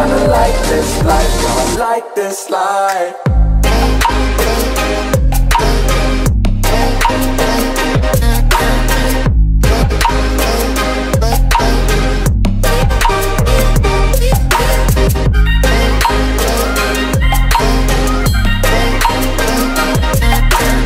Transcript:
like this life, I like this life.